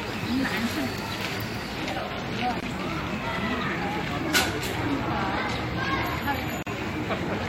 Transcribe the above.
(no speech)